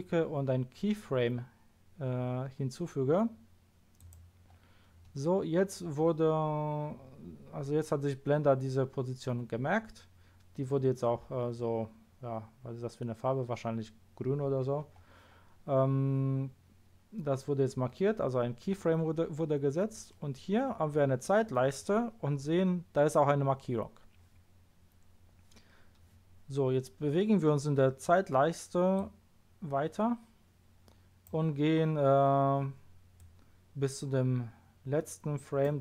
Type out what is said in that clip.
und ein Keyframe hinzufüge. So, jetzt hat sich Blender diese Position gemerkt. Die wurde jetzt auch so, ja, was ist das für eine Farbe? Wahrscheinlich grün oder so. Das wurde jetzt markiert, also ein Keyframe wurde gesetzt. Und hier haben wir eine Zeitleiste und sehen, da ist auch eine Markierung. So, jetzt bewegen wir uns in der Zeitleiste weiter und gehen bis zu dem letzten Frame.